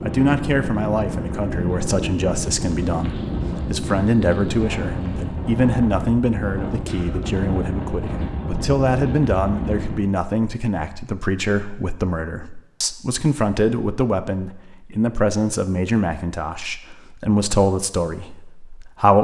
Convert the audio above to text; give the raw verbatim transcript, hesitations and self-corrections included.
I do not care for my life in a country where such injustice can be done. His friend endeavored to assure him that even had nothing been heard of the key, the jury would have acquitted him. But till that had been done, there could be nothing to connect the preacher with the murder. Was confronted with the weapon in the presence of Major McIntosh and was told its story.